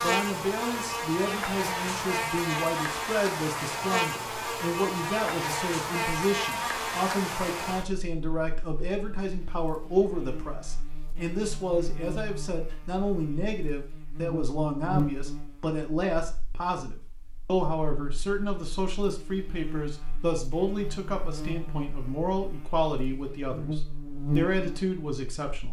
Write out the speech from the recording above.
So on the balance, the advertising interest being widely spread was the stronger, and what you got was a sort of imposition, often quite conscious and direct, of advertising power over the press. And this was, as I have said, not only negative, that was long obvious, but at last positive. Though, however, certain of the socialist free papers thus boldly took up a standpoint of moral equality with the others. Their attitude was exceptional.